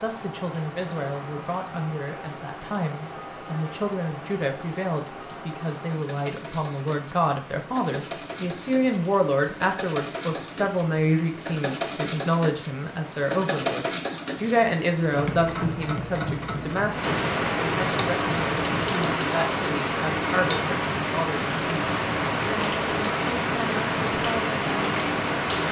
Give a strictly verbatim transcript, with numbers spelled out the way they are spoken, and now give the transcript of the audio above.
Thus the children of Israel were brought under at that time, and the children of Judah prevailed, because they relied upon the Lord God of their fathers. The Assyrian warlord afterwards forced several Nairi kings to acknowledge him as their overlord. Judah and Israel thus became subject to Damascus, who had to recognize the king of that city as arbiter of all their disputes.